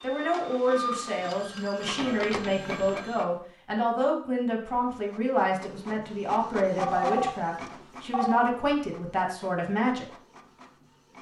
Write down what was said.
There were no oars or sails, no machinery to make the boat go, and although Glinda promptly realized it was meant to be operated by witchcraft, she was not acquainted with that sort of magic.